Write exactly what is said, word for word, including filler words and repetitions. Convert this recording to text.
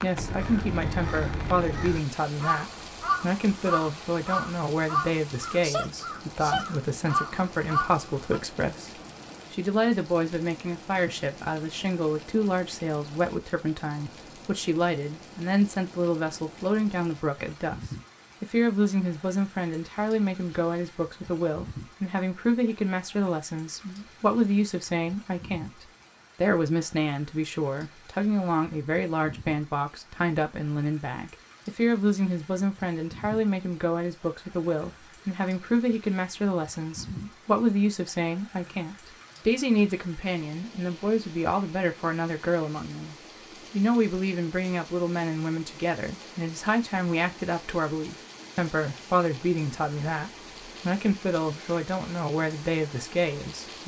Yes, I can keep my temper. Father's beating taught me that. And I can fiddle, though I don't know where the day of this gay is, he thought, with a sense of comfort impossible to express. She delighted the boys by making a fire-ship out of the shingle with two large sails wet with turpentine, which she lighted, and then sent the little vessel floating down the brook at dusk. The fear of losing his bosom friend entirely made him go at his books with a will, and having proved that he could master the lessons, what was the use of saying, "I can't"? There was Miss Nan, to be sure, tugging along a very large bandbox tied up in linen bag. The fear of losing his bosom friend entirely made him go at his books with a will, and having proved that he could master the lessons, what was the use of saying, "I can't"? Daisy needs a companion, and the boys would be all the better for another girl among them. You know we believe in bringing up little men and women together, and it is high time we acted up to our belief. Temper, father's beating taught me that. And I can fiddle, though I don't know where the day of this gay is.